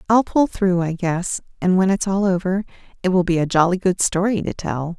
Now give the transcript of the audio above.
I'll pull through, I guess, and when it's all over, it will be a jolly good story to tell.